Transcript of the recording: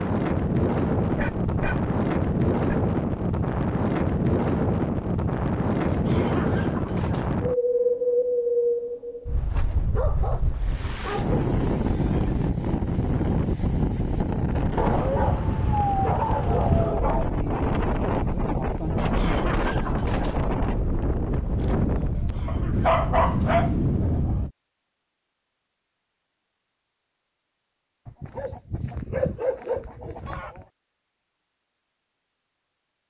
(no speech)